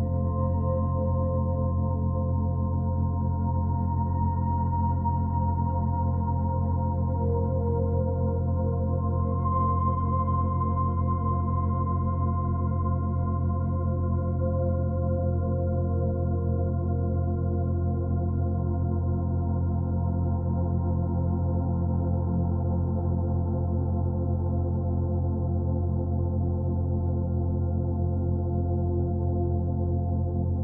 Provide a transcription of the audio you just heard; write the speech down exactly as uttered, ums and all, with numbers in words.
(no speech)